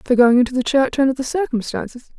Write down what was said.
for going into the church under the circumstances.